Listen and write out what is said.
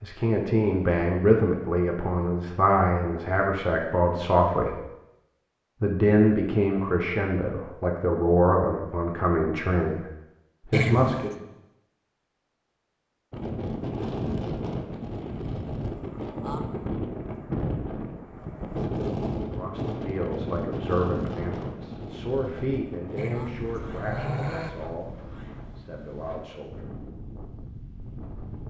His canteen banged rhythmically upon his thigh and his haversack bulged softly. The din became crescendo, like the roar of an oncoming train. His musket across the fields like observant phantoms. Sore feet and damn short rations, that's all, said the loud soldier.